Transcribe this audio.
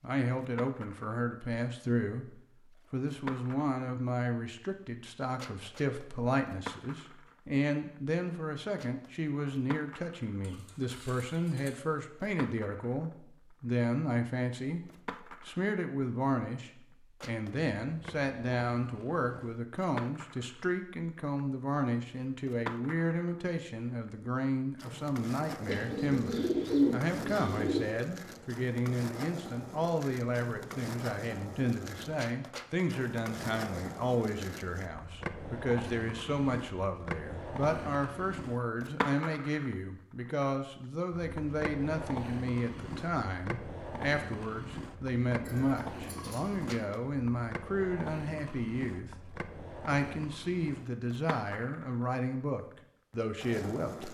I held it open for her to pass through, for this was one of my restricted stock of stiff politenesses, and then for a second she was near touching me. This person had first painted the article, then, I fancy, smeared it with varnish, and then sat down to work with the combs to streak and comb the varnish into a weird imitation of the grain of some nightmare timber. "I have come," I said, forgetting in an instant all the elaborate things I had intended to say. "Things are done kindly, always at your house, because there is so much love there. But our first words I may give you, because though they conveyed nothing to me at the time, afterwards they meant much. Long ago, in my crude, unhappy youth, I conceived the desire of writing a book." Though she had wept